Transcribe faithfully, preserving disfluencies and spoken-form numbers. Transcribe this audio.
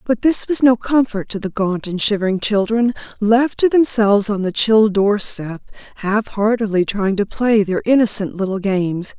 But this was no comfort to the gaunt and shivering children, left to themselves on the chill doorstep, half-heartedly trying to play their innocent little games.